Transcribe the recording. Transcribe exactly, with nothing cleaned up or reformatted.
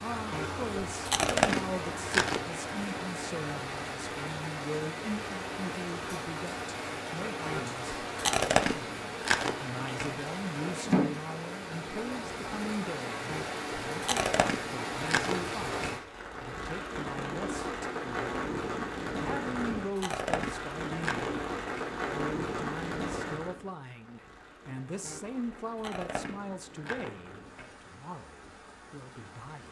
Of course, now that Sid is unconcerned by the screen, your ingenuity could be got no bounds. Isabel used to admire and praise the coming day. As you are, take my rest and having rosebuds guarding you. Old time is still a-flying, and this same flower that smiles today, tomorrow will be dying.